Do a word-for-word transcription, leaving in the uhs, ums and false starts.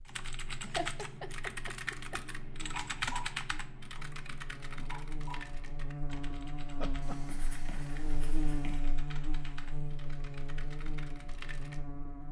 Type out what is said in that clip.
(no speech)